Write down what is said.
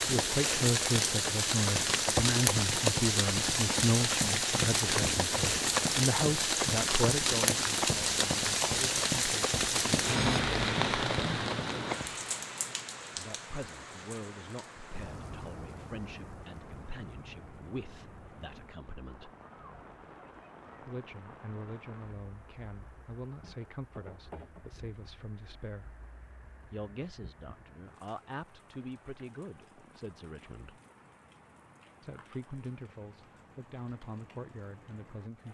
He was quite characteristic of us North, a man who, in fever with no chance but had depression. In the house, that poetic illness was At present, the world is not prepared to tolerate friendship and companionship with that accompaniment. Religion, and religion alone, can, I will not say comfort us, but save us from despair. Your guesses, Doctor, are apt to be pretty good, said Sir Richmond. At frequent intervals, looked down upon the courtyard and the pleasant